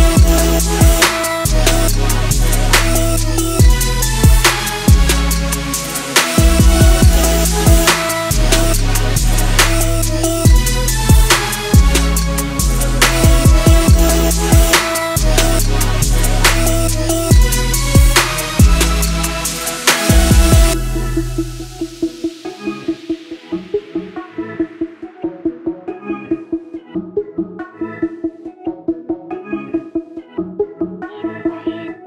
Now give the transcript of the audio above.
(no speech)